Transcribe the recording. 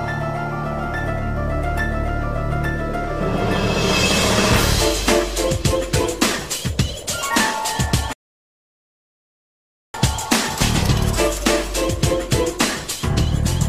(no speech)